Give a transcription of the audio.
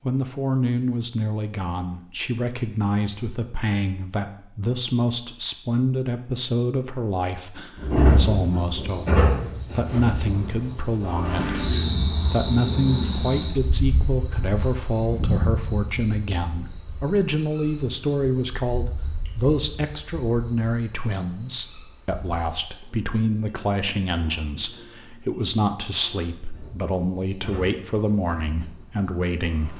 When the forenoon was nearly gone, she recognized with a pang that this most splendid episode of her life was almost over, that nothing could prolong it, that nothing quite its equal could ever fall to her fortune again. Originally, the story was called Those Extraordinary Twins. At last, between the clashing engines, it was not to sleep, but only to wait for the morning, and waiting